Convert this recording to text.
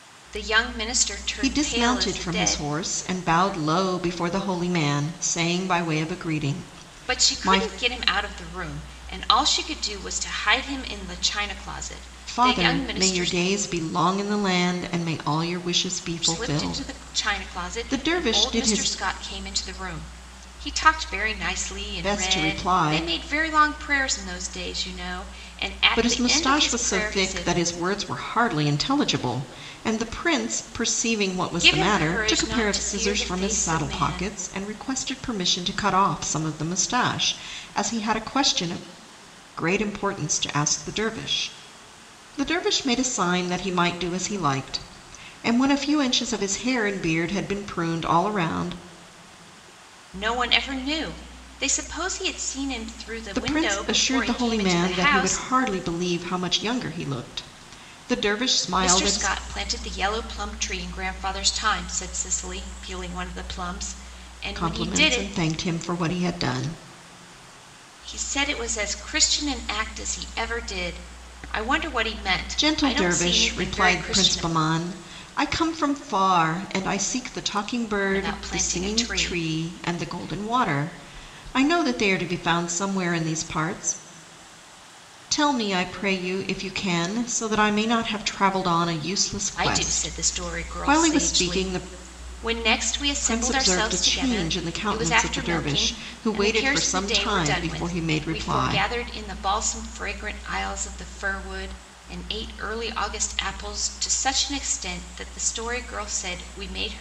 The young minister turned pale as the dead. He dismounted from his horse and bowed low before the holy man, saying by way of a greeting, "But she couldn't get him out of the room, and all she could do was to hide him in the china closet." Father, may your days be long in the land, and may all your wishes be fulfilled. Slipped into the china closet. The dervish did his... Mr. Scott came into the room. He talked very nicely and best read. To reply. They made very long prayers in those days, you know, and at but his moustache was so thick that his words were hardly intelligible, and the prince, perceiving what was the matter, took a pair of scissors from his saddle pockets and requested permission to cut off some of the moustache, as he had a question of great importance to ask the dervish. The dervish made a sign that he might do as he liked, and when a few inches of his hair and beard had been pruned all around, no one ever knew. They supposed he had seen him through the window. The prince assured the holy man that he would hardly believe how much younger he looked. The dervish smiled. Mr. Scott planted the yellow plum tree in grandfather's time, said Cicely, peeling one of the plums, and when he did it, and thanked him for what he had done. He said it was as Christian an act as he ever did. I wonder what he meant. Gentle dervish, replied Prince Bahman, I come from far, and I seek the talking bird, the singing tree, and the golden water. I know that they are to be found somewhere in these parts. Tell me, I pray you, if you can, so that I may not have traveled on a useless quest. I do, said the story girl. While he was speaking, when next we assembled ourselves together, change in the countenance of the dervish, who waited for some time before he made reply. We gathered in the balsam fragrant aisles of the fir wood, and ate early August apples to such an extent that the story girl said we made